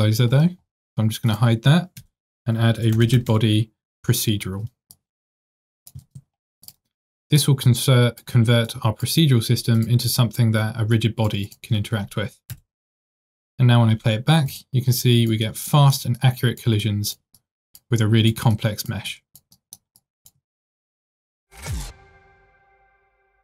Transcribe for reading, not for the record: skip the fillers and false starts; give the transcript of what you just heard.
composer though. I'm just going to hide that and add a rigid body procedural. This will convert our procedural system into something that a rigid body can interact with. And now when I play it back, you can see we get fast and accurate collisions with a really complex mesh.